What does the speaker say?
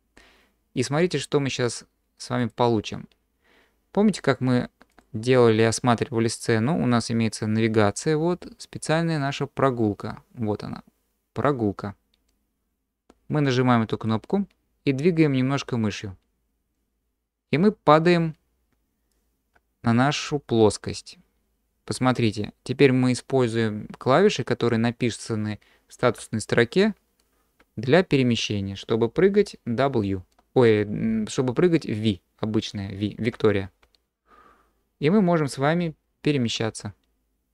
И смотрите, что мы сейчас с вами получим. Помните, как мы делали и осматривали сцену? У нас имеется навигация, вот специальная наша прогулка. Вот она, прогулка. Мы нажимаем эту кнопку и двигаем немножко мышью. И мы падаем на нашу плоскость. Посмотрите, теперь мы используем клавиши, которые написаны в статусной строке для перемещения, чтобы прыгать чтобы прыгать V, обычная V, Виктория. И мы можем с вами перемещаться.